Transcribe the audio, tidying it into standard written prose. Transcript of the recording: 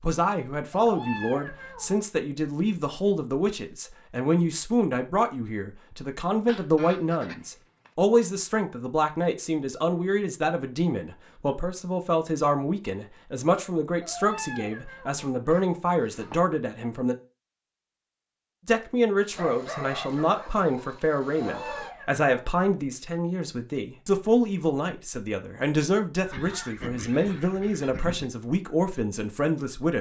'Twas I who had followed you, lord, since that you did leave the hold of the witches, and when you swooned I brought you here, to the convent of the White Nuns.' Always the strength of the Black Knight seemed as unwearied as that of a demon, while Perceval felt his arm weaken, as much from the great strokes he gave, as from the burning fires that darted at him from the... 'Deck me in rich robes, and I shall not pine for fair raiment, as I have pined these 10 years with thee.' 'He is a full evil knight,' said the other, 'and deserved death richly for his many villainies and oppressions of weak orphans and friendless widows.